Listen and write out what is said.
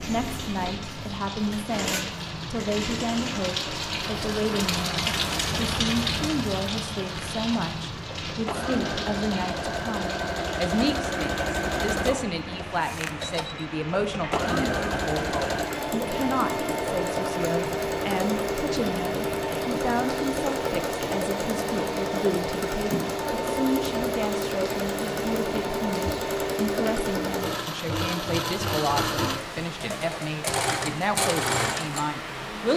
Next night it happened the same, till they began to hope that the waiting woman, who seemed to enjoy her sleep so much, would sleep of the night to come. As Meeks thinks, this dissonant E-flat may be said to be the emotional keynote of the whole poem. You cannot, said Soussio, and, touching him, he found himself fixed as if his feet were glued to the pavement. But soon she began stroking his beautiful plumage and caressing him. Chopin played this ballade when he finished in F major. It now plays in E minor.